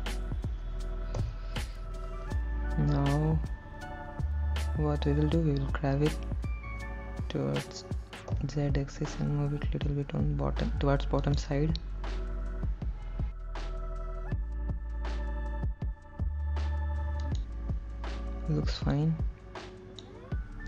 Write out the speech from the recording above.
Now what we will do, we will grab it towards z-axis and move it little bit on bottom, towards bottom side. Looks fine.